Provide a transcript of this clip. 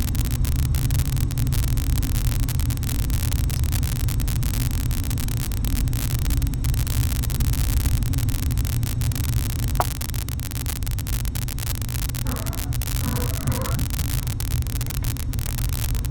(no speech)